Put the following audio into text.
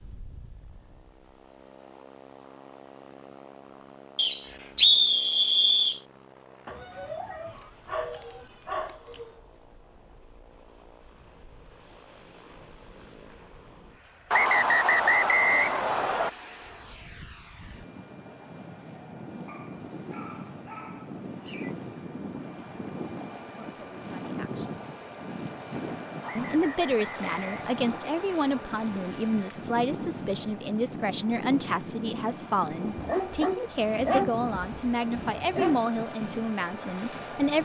In the bitterest manner, against everyone upon whom even the slightest suspicion of indiscretion or unchastity has fallen, taking care as they go along to magnify every molehill into a mountain, and every